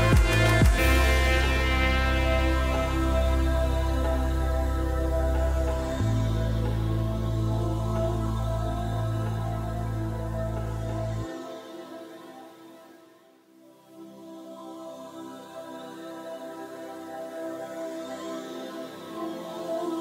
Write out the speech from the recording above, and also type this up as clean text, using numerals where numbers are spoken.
(no speech)